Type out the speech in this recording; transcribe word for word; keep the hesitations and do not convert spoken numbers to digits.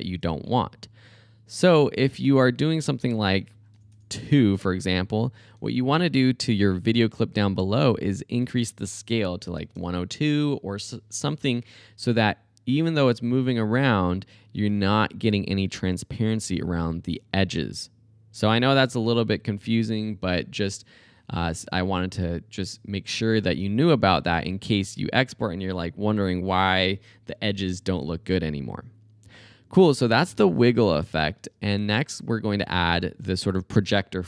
that you don't want. So if you are doing something like two, for example, what you want to do to your video clip down below is increase the scale to like one oh two or something, so that even though it's moving around, you're not getting any transparency around the edges. So I know that's a little bit confusing, but just uh, I wanted to just make sure that you knew about that in case you export and you're like wondering why the edges don't look good anymore. Cool, so that's the wiggle effect. And next we're going to add the sort of projector